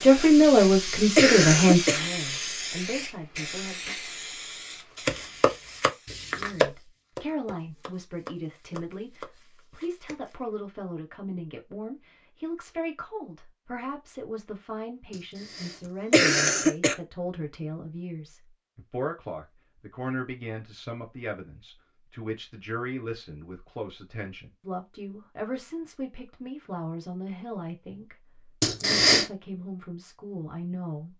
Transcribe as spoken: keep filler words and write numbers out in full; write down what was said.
Jeffrey Miller was considered a handsome man, and Bayside people had worried. "Caroline," whispered Edith timidly, "please tell that poor little fellow to come in and get warm. He looks very cold." Perhaps it was the fine patience and serenity in his face that told her tale of years. At four o'clock, the coroner began to sum up the evidence, to which the jury listened with close attention. "Loved you ever since we picked mayflowers on the hill, I think. Ever since I came home from school, I know.